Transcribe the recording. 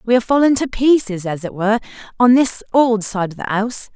We have fallen to pieces, as it were, on this old side of the house.